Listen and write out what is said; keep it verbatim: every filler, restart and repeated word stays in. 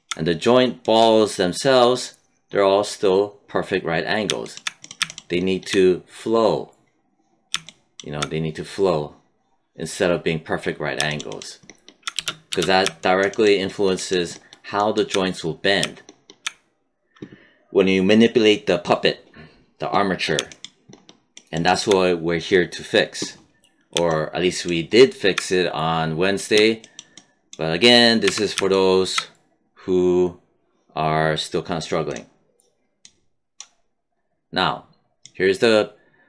And the joint balls themselves, they're all still perfect right angles. They need to flow. You know, they need to flow instead of being perfect right angles, because that directly influences how the joints will bend. When you manipulate the puppet, the armature, and that's what we're here to fix. Or at least we did fix it on Wednesday. But again, this is for those who are still kind of struggling. Now, here's the